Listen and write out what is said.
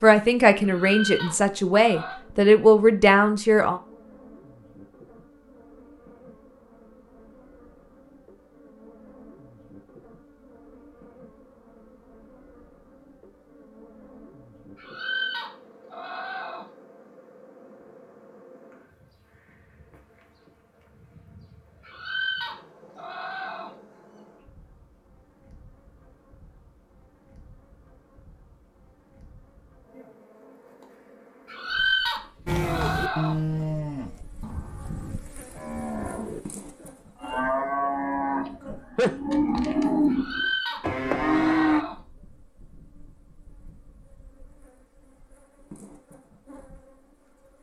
for I think I can arrange it in such a way that it will redound to your own.